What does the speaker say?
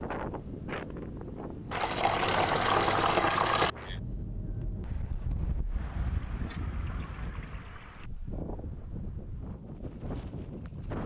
(no speech)